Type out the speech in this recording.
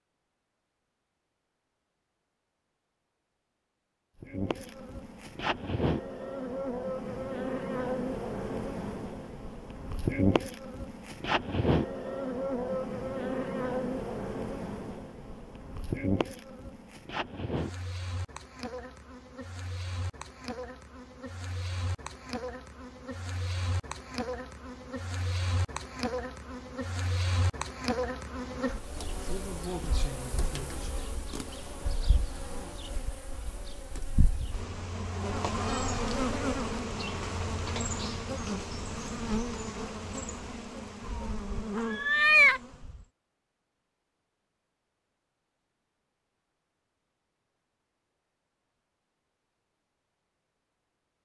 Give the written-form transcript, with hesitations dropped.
(no speech)